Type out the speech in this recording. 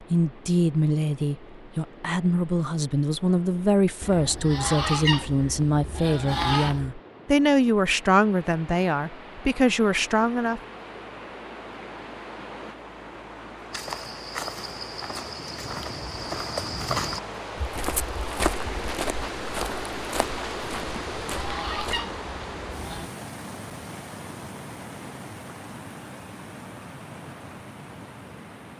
Indeed, milady, your admirable husband was one of the very first to exert his influence in my favor at Vienna. They know you are stronger than they are, because you are strong enough.